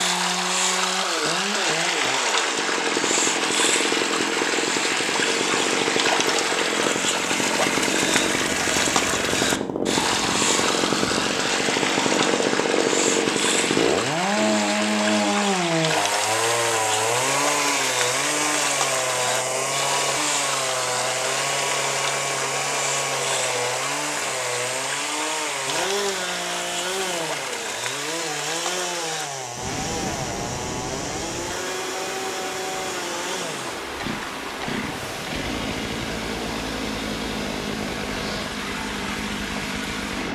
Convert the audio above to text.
(no speech)